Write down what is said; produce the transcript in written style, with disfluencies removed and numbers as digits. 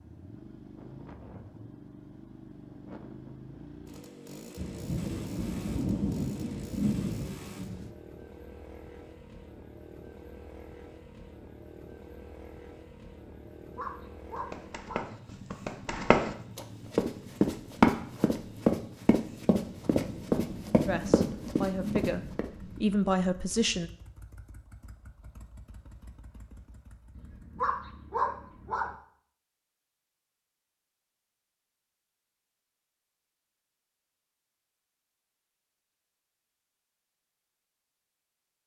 By her figure, even by her position.